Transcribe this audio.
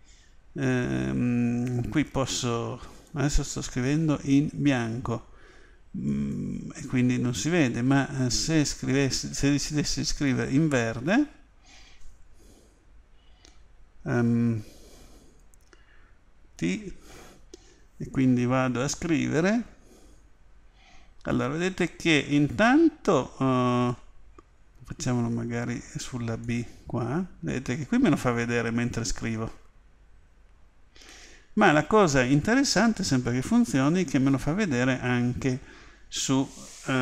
Qui adesso sto scrivendo in bianco e quindi non si vede, ma se decidessi scrivere in verde, T, e quindi vado a scrivere, allora vedete che intanto facciamolo magari sulla B qua, vedete che qui me lo fa vedere mentre scrivo, ma la cosa interessante, sempre che funzioni, che me lo fa vedere anche su